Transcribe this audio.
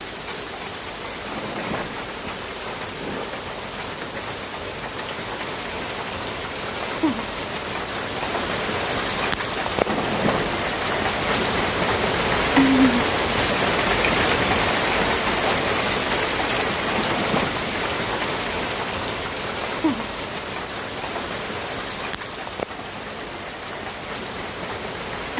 (no speech)